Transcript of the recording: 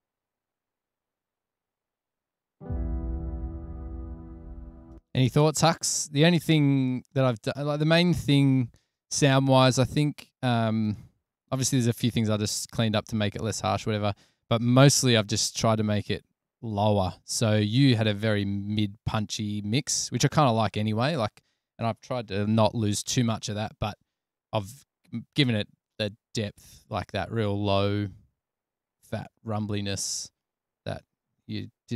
Any thoughts, Hux? The only thing that I've done, like the main thing sound-wise, I think, obviously there's a few things I just cleaned up to make it less harsh, whatever, but mostly I've just tried to make it lower. So you had a very mid-punchy mix, which I kind of like anyway, and I've tried to not lose too much of that, but I've given it the depth, like that real low, fat rumbliness that you